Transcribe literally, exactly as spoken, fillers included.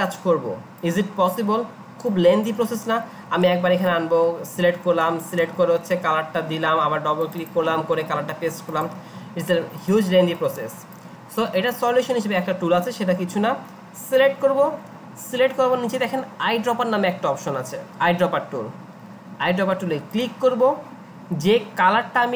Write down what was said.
কাজ করব is it possible খুব লেন্দি প্রসেস না আমি একবার এখানে আনবো সিলেক্ট করলাম সিলেক্ট করে হচ্ছে কালারটা দিলাম আবার ডবল ক্লিক করলাম করে কালারটা পেস্ট করলাম it's a huge lengthy process so এটা সলিউশন হিসেবে একটা টুল আছে সেটা কিছু না সিলেক্ট করব সিলেক্ট করার নিচে দেখেন আই ড্রপার নামে একটা অপশন আছে I dropper tool I dropper টুলে ক্লিক করব যে কালারটা আমি